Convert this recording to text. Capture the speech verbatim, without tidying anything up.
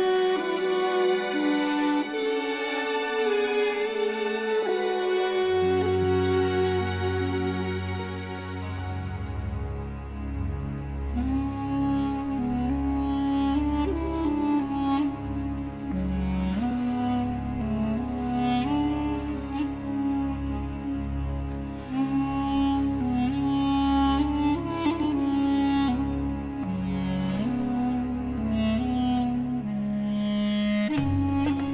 (no speech)